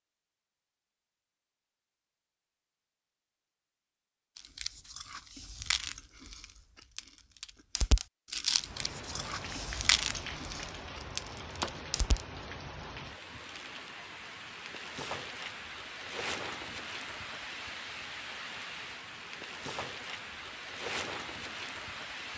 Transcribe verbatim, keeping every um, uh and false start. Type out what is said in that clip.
(no speech)